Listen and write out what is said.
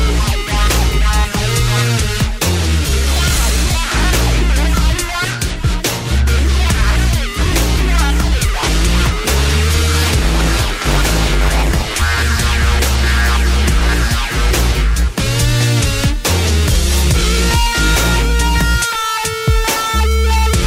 (no speech)